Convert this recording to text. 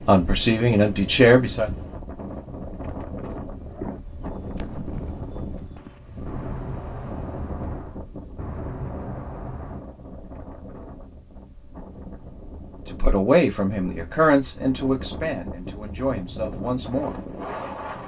On perceiving an empty chair beside to put away from him the occurrence and to expand and to enjoy himself once more.